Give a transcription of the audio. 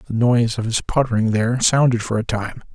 The noise of his puttering there sounded for a time.